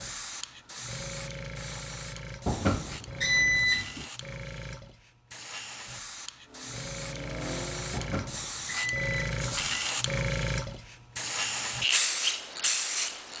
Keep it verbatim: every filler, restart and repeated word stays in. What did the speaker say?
(no speech)